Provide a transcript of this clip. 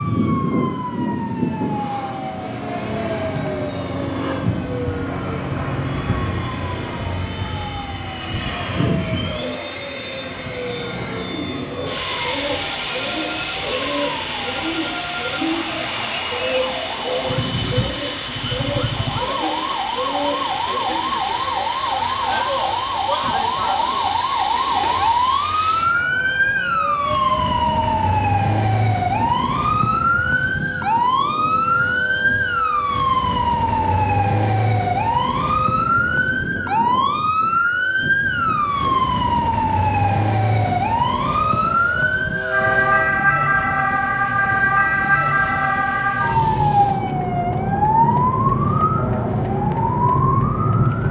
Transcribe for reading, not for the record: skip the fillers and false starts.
(no speech)